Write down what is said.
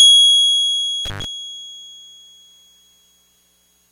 (no speech)